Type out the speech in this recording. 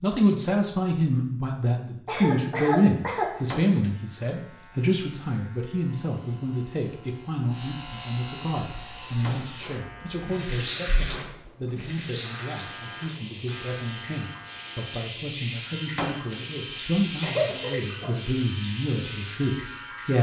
Nothing would satisfy him but that the two should go in. His family, he said, had just retired, but he himself was going to take a final viewpoint on the surprise, and he must share. Mr. Cordifer set down the decanter and glass and hastened to give breath in his hand, but by reflecting how heavy he would grow ill, his young mind was afraid of bringing him nearer to the truth.